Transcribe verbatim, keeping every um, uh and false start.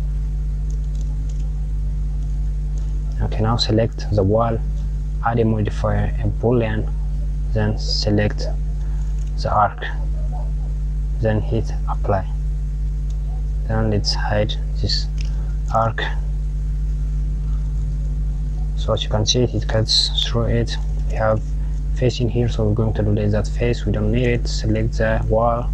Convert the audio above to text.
Okay, now select the wall, add a modifier in boolean, then select the arc, then hit apply. Then let's hide this arc. So as you can see, it cuts through it. We have face in here, so we're going to delete that face, we don't need it. Select the wall,